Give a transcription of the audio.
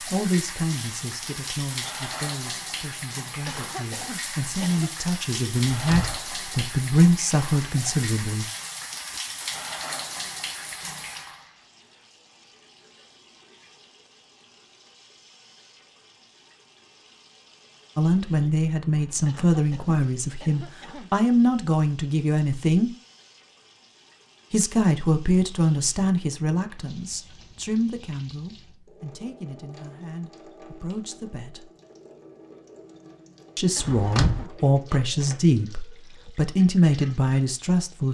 All these kindnesses get acknowledged with various expressions of gratitude and so many touches of the new hat that the brim suffered considerably. When they had made some further inquiries of him, "I am not going to give you anything." His guide, who appeared to understand his reluctance, trimmed the candle, and taking it in her hand, approached the bed. Precious raw or precious deep, but intimated by a distrustful